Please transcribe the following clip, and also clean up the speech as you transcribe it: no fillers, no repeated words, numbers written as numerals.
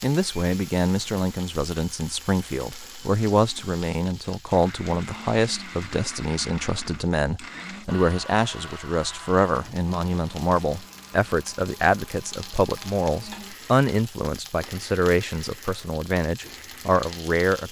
In this way began Mr. Lincoln's residence in Springfield, where he was to remain until called to one of the highest of destinies entrusted to men, and where his ashes were to rest forever in monumental marble. Efforts of the advocates of public morals, uninfluenced by considerations of personal advantage, are of rare